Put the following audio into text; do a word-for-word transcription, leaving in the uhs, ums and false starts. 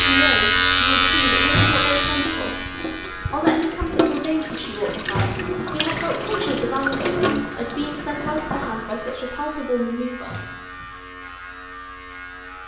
No, you'll see that this is what they're done for. On that uncomfortable day that she walked by, he had felt cautious of answering, as being sent out of the house by such a palpable manoeuvre.